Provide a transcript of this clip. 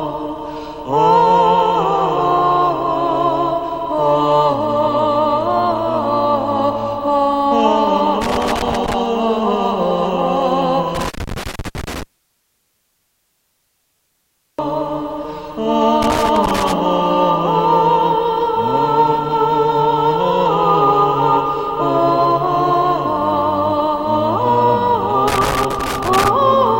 (no speech)